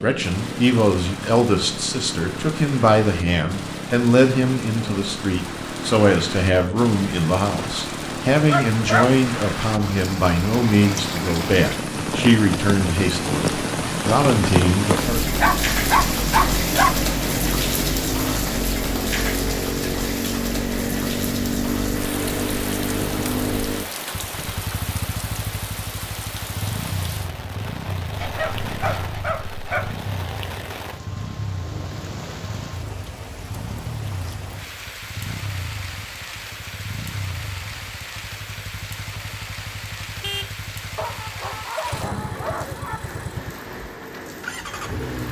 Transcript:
Gretchen, Ivo's eldest sister, took him by the hand and led him into the street so as to have room in the house. Having enjoined upon him by no means to go back, she returned hastily. Valentine departed.